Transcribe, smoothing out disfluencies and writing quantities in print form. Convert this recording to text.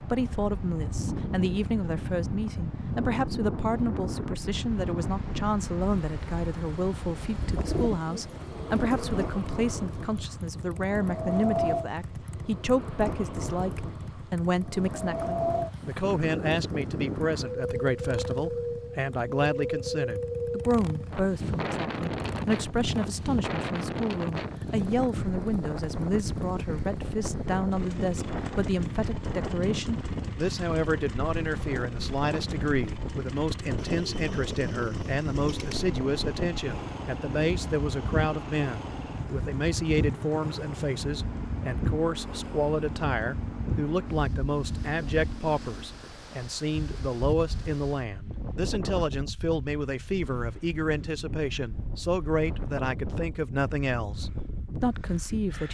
But he thought of Mliss, and the evening of their first meeting, and perhaps with a pardonable superstition that it was not chance alone that had guided her willful feet to the schoolhouse, and perhaps with a complacent consciousness of the rare magnanimity of the act, he choked back his dislike and went to McSnackling. The Kohen asked me to be present at the great festival, and I gladly consented. A groan burst from McSnackling, an expression of astonishment from the schoolroom, a yell from the windows as Mliss brought her red fist down on the desk with the emphatic declaration. This, however, did not interfere in the slightest degree with the most intense interest in her and the most assiduous attention. At the base there was a crowd of men, with emaciated forms and faces, and coarse, squalid attire, who looked like the most abject paupers, and seemed the lowest in the land. This intelligence filled me with a fever of eager anticipation, so great that I could think of nothing else. Not conceive that